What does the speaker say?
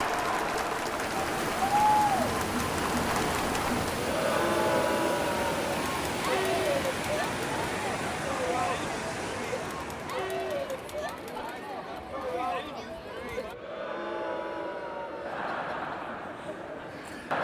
(no speech)